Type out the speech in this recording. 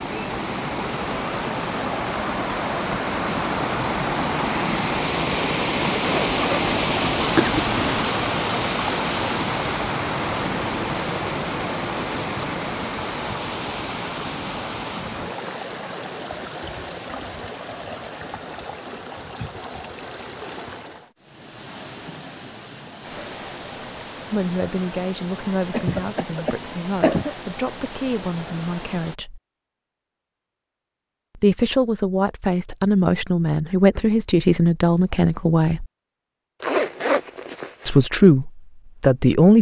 Men who had been engaged in looking over some houses on the Brixton Road had dropped the key of one of them in my carriage. The official was a white-faced, unemotional man who went through his duties in a dull, mechanical way. It was true that the only